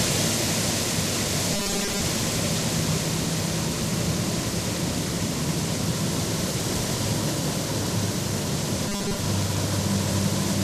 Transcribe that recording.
(no speech)